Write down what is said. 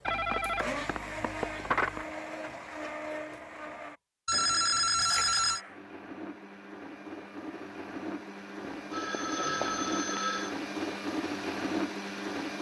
(no speech)